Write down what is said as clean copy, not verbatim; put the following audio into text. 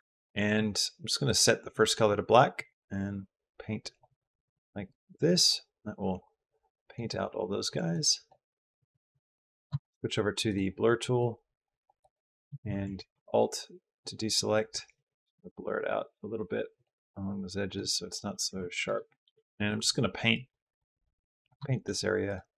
And I'm just going to set the first color to black and paint like this. That will paint out all those guys. Switch over to the blur tool and Alt to deselect. Blur it out a little bit along those edges so it's not so sharp. And I'm just going to paint this area